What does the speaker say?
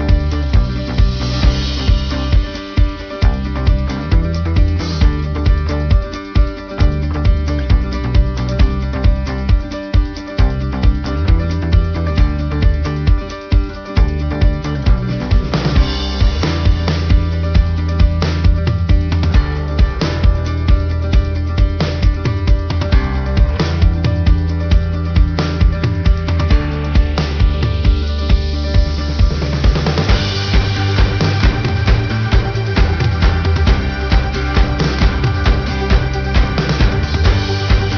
(no speech)